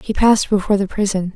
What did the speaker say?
He passed before the prison.